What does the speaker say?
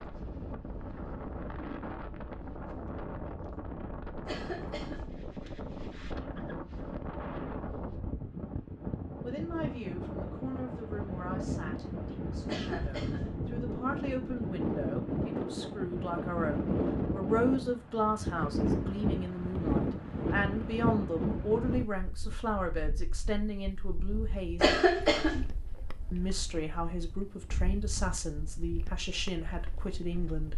Within my view, from the corner of the room where I sat in deepest shadow, through the partly opened window, it was screwed like our own, were rows of glass houses gleaming in the moonlight, and beyond them, orderly ranks of flower beds extending into a blue haze. Mystery how his group of trained assassins, the Hashishin, had quitted England.